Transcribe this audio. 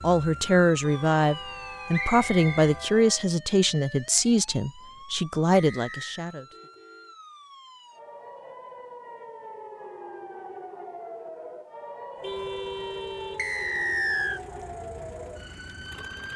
all her terrors revive, and profiting by the curious hesitation that had seized him, she glided like a shadow.